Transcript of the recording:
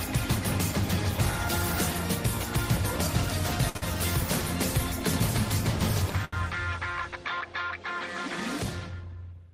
(no speech)